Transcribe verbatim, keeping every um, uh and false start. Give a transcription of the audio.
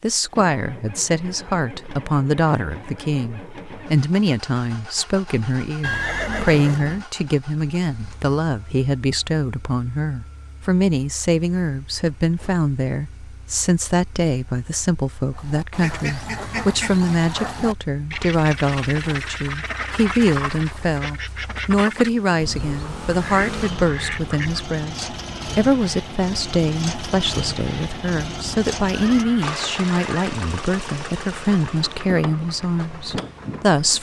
This squire had set his heart upon the daughter of the king, and many a time spoke in her ear, praying her to give him again the love he had bestowed upon her. For many saving herbs have been found there since that day by the simple folk of that country, which from the magic philtre derived all their virtue. He reeled and fell, nor could he rise again, for the heart had burst within his breast. Ever was it fast day and fleshless day with her, so that by any means she might lighten the burthen that her friend must carry in his arms. Thus